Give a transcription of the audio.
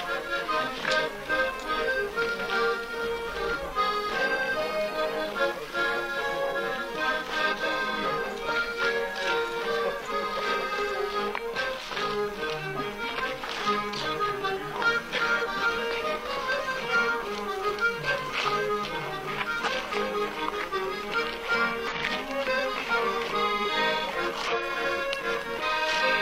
(no speech)